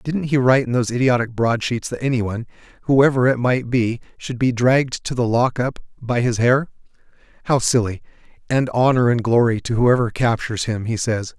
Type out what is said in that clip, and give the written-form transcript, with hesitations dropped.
Didn't he write in those idiotic broadsheets that anyone, whoever it might be, should be dragged to the lockup by his hair? How silly. And honor and glory to whoever captures him, he says.